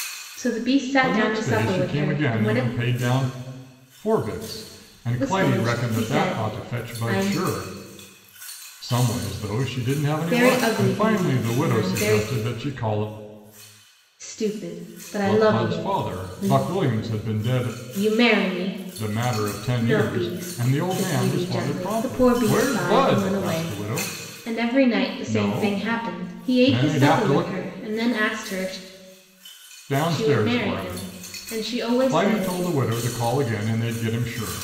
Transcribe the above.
So the beast sat down to supper with her, and when it paid down 4 bits, and Clytie reckoned that ought to fetch Bud sure. Some ways, though, she didn't have any luck, and finally the widow suggested that she call it stupid, but I love you. Bud's father, Buck Williams, had been dead. You marry me. The matter of 10 years, and the old man responded promptly. The poor beast sighed and went away. The widow. And every night the same thing happened. He ate his supper with her, and then asked her if she would marry him. And she always said, Clytie told the widow to call again, and they'd get him sure.